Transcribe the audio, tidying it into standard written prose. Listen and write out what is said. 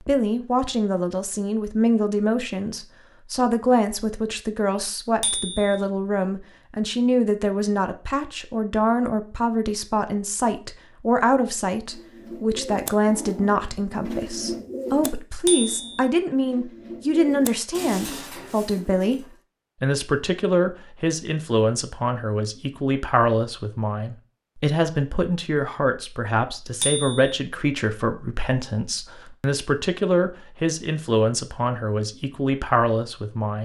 Billy, watching the little scene with mingled emotions, saw the glance with which the girls swept the bare little room, and she knew that there was not a patch or darn or poverty spot in sight or out of sight which that glance did not encompass. "Oh, but please, I didn't mean... you didn't understand," faltered Billy. In this particular, his influence upon her was equally powerless with mine. "It has been put into your hearts, perhaps, to save a wretched creature for repentance." In this particular, his influence upon her was equally powerless with mine.